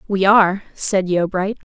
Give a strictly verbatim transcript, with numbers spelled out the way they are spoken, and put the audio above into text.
"We are," said Yeobright.